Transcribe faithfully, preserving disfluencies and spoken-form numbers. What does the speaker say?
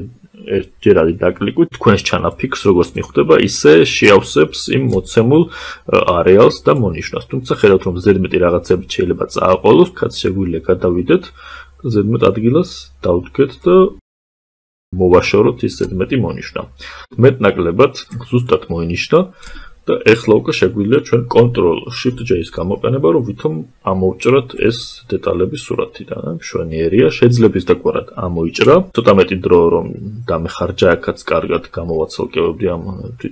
ერთჯერ არის დაკლიკვით, თქვენს ჩანაფიქრს როგორც მიხვდება, ისე შეავსებს იმ მოცემულ არეალს და მონიშნავს. თუმცა ხედავთ, რომ ზედმეტი რაღაცები შეიძლება წააყოლოს, კაც შეგვიძლია გადავიდეთ და ზედმეტ ადგილას დავდგეთ და მოვაშოროთ ის ზედმეტი მონიშნა. მეტნაკლებად ზუსტად მოინიშნა და ეხლა უკვე შეგვიძლია ჩვენ კონტროლ შიფტ ჯეის გამოყენება, რომ ვითომ ამოვჭრათ ეს დეტალები სურათიდან. მშვენიერია, შეიძლება ის დაგვარად ამოიჭრა. ცოტა მეტი დრო რომ დამეხარჯა, აქაც კარგად გამოვაცალკევებდი ამ